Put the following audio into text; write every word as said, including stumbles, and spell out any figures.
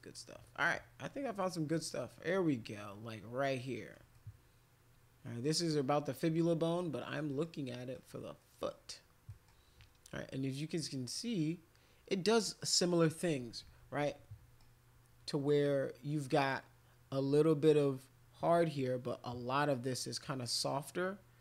Good stuff. All right, I think I found some good stuff. There we go, like right here. All right, this is about the fibula bone, but I'm looking at it for the foot. All right, and as you guys can see, it does similar things, right? To where you've got a little bit of hard here, but a lot of this is kind of softer.